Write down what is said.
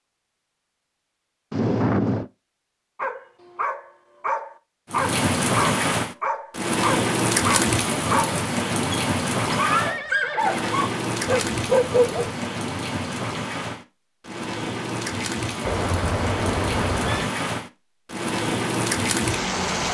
(no speech)